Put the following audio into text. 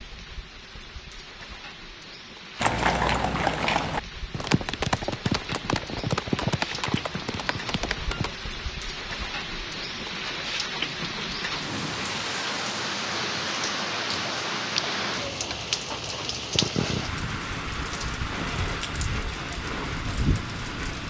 (no speech)